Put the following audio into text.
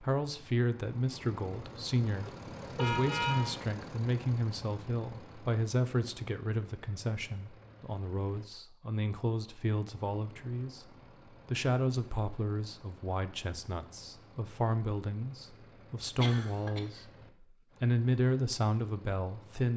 Charles feared that Mr. Gould, Sr., was wasting his strength and making himself ill by his efforts to get rid of the concession. On the roads, on the enclosed fields of olive trees, the shadows of poplars, of wide chestnuts, of farm buildings, of stone walls, and in mid-air the sound of a bell, thin